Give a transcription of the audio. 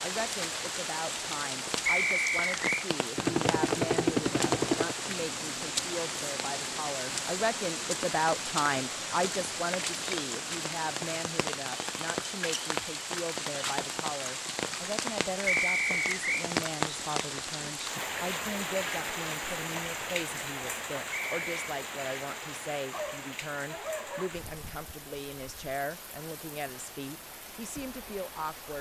I reckon it's about time. I just wanted to see if you have manhood enough not to make me concealed there by the collar. I reckon it's about time. I just wanted to see if you'd have manhood enough not to make me concealed there by the collar. I reckon I better adopt some decent young man, his father returned. I'd bring Gibbs up here and put him in your place if he was fit. Or just like what I want to say, he returned, moving uncomfortably in his chair and looking at his feet. He seemed to feel awkward.